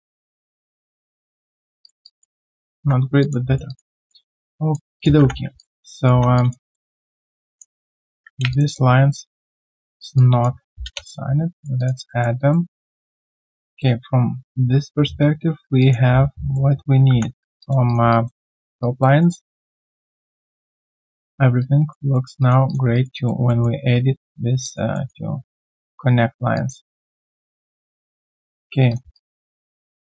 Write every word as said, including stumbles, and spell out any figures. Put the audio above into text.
Not great, but better. Okie dokie. So um, these lines is not signed. Let's add them. Okay, from this perspective, we have what we need. From uh, top lines, everything looks now great too when we edit this uh, to connect lines. Okay,